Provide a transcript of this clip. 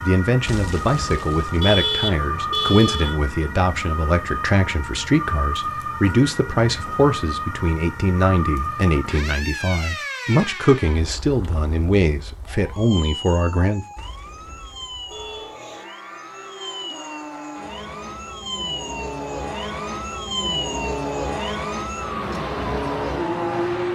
The invention of the bicycle with pneumatic tires, coincident with the adoption of electric traction for streetcars, reduced the price of horses between 1890 and 1895. Much cooking is still done in ways fit only for our grandfathers.